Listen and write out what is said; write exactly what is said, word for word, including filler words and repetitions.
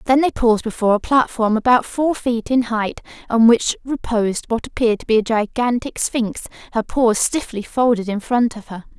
Then they paused before a platform about four feet in height, on which reposed what appeared to be a gigantic sphinx, her paws stiffly folded in front of her.